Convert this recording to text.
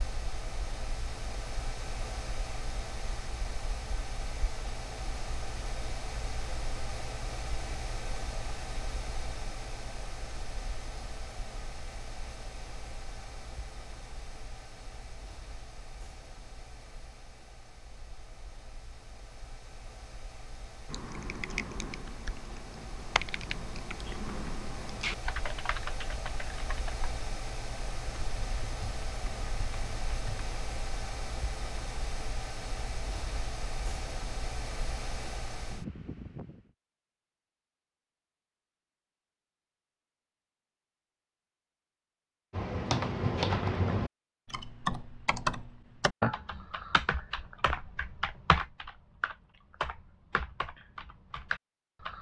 (no speech)